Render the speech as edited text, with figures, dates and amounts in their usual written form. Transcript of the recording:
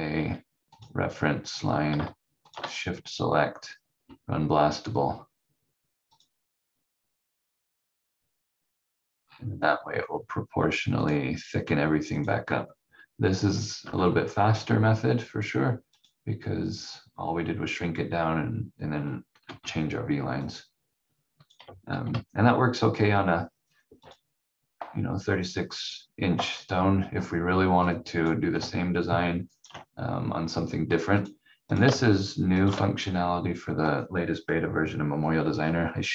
a reference line, shift select, run blastable. And that way it will proportionally thicken everything back up. This is a little bit faster method for sure, because all we did was shrink it down and then change our V-lines. And that works okay on a 36-inch stone if we really wanted to do the same design on something different. And this is new functionality for the latest beta version of Memorial Designer.